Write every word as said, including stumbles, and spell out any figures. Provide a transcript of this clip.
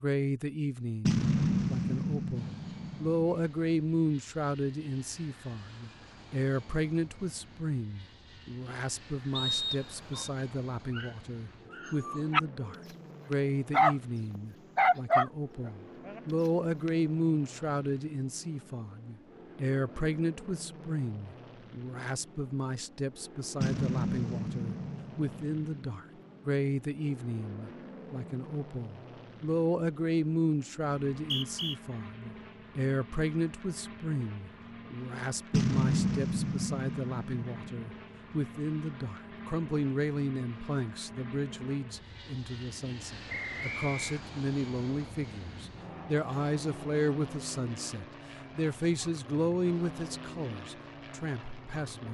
Grey the evening, like an opal, lo, a grey moon shrouded in sea fog, air pregnant with spring, rasp of my steps beside the lapping water, within the dark. Grey the evening, like an opal, lo, a grey moon shrouded in sea fog, air pregnant with spring, rasp of my steps beside the lapping water, within the dark. Grey the evening, like an opal, lo, a grey moon shrouded in sea fog, air pregnant with spring, rasp of my steps beside the lapping water, within the dark. Crumbling railing and planks, the bridge leads into the sunset. Across it, many lonely figures, their eyes aflare with the sunset, their faces glowing with its colors, tramp past me.